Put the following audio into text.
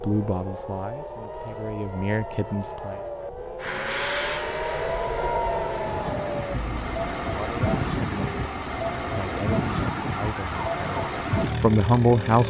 blue bottle flies, and a pedigrees of mere kittens play. From the humble house